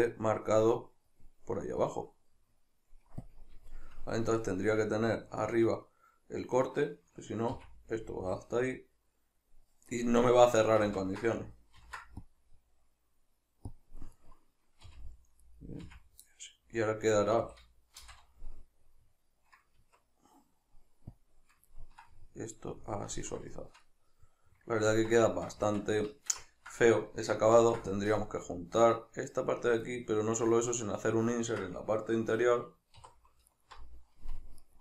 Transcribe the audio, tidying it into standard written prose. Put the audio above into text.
marcado por ahí abajo. Entonces tendría que tener arriba el corte, que si no, esto va hasta ahí y no me va a cerrar en condiciones. Y ahora quedará esto así suavizado. La verdad que queda bastante feo ese acabado. Tendríamos que juntar esta parte de aquí, pero no solo eso, sino hacer un insert en la parte interior